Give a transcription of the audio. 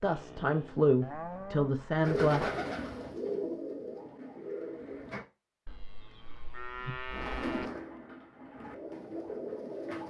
Thus time flew, till the sandglass